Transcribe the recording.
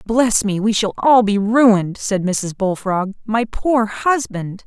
"Bless me, we shall all be ruined," said Mrs. Bullfrog. "My poor husband!"